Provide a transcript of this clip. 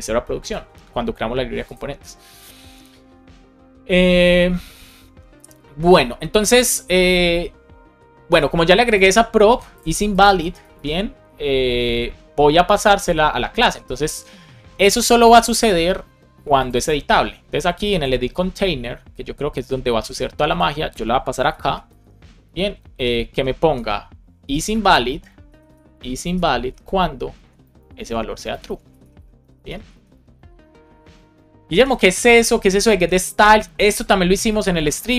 cero a producción cuando creamos la librería de componentes. Bueno, entonces, bueno, como ya le agregué esa prop, is invalid, bien, voy a pasársela a la clase. Entonces, eso solo va a suceder cuando es editable. Entonces aquí en el edit container, que yo creo que es donde va a suceder toda la magia, yo la voy a pasar acá, bien, que me ponga is invalid cuando ese valor sea true. Bien. Guillermo, ¿qué es eso? ¿Qué es eso de getStyle? Esto también lo hicimos en el stream.